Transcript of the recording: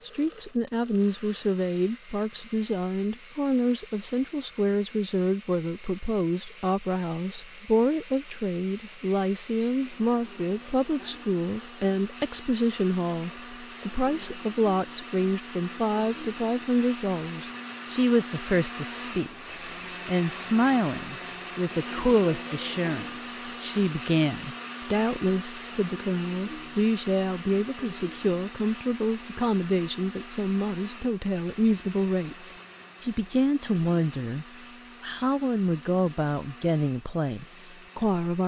Streets and avenues were surveyed, parks designed, corners of central squares reserved for the proposed opera house, board of trade, lyceum, market, public schools, and exposition hall. The price of lots ranged from $5 to $500. She was the first to speak, and smiling with the coolest assurance, she began. "Doubtless," said the Colonel, "we shall be able to secure comfortable accommodations at some modest hotel at reasonable rates." She began to wonder how one would go about getting a place. "Inquire of